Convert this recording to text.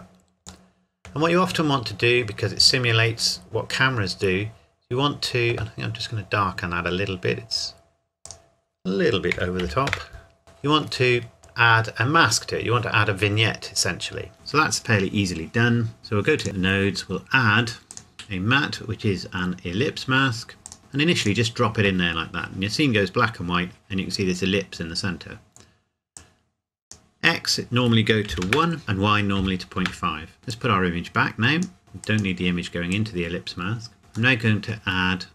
And what you often want to do, because it simulates what cameras do, you want to, I think I'm just going to darken that a little bit, it's a little bit over the top. You want to add a mask to it, you want to add a vignette essentially. So that's fairly easily done. So we'll go to the nodes, we'll add a matte, which is an ellipse mask, and initially just drop it in there like that. And your scene goes black and white, and you can see this ellipse in the center. X normally go to 1 and Y normally to 0.5. Let's put our image back now. We don't need the image going into the ellipse mask. I'm now going to add